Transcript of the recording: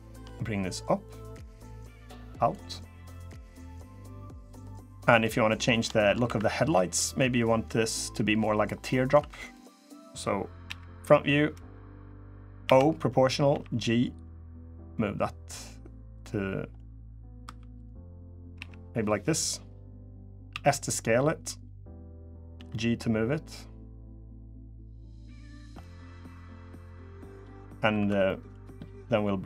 bring this up, out. And if you want to change the look of the headlights, maybe you want this to be more like a teardrop. So front view, O, proportional, G, move that to maybe like this. S to scale it, G to move it. And then we'll